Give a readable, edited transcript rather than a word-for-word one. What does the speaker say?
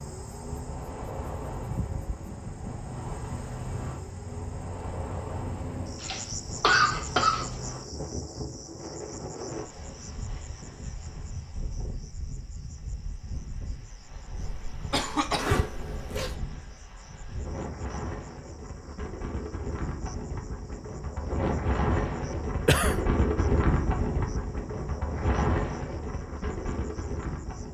(no speech)